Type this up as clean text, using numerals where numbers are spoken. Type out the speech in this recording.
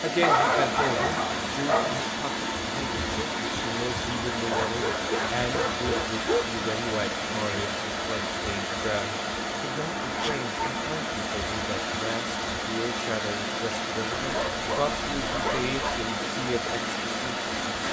Again, like I told you, do take it slow. She knows she will know better, and would be very smart if it's like staying the ground. Exactly, trains and smart people do that. Maps, GPS, shadow just government. Cops use the face when you see an ecstasy.